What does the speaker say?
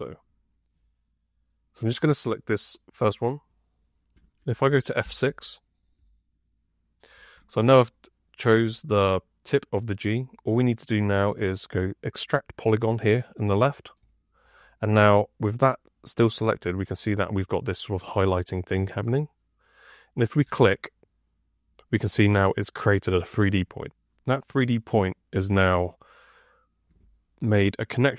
So I'm just going to select this first one. If I go to F6, so I know I've chose the tip of the G. All we need to do now is go extract polygon here in the left. And now with that still selected, we can see that we've got this sort of highlighting thing happening. And if we click, we can see now it's created a 3D point. That 3D point is now made a connection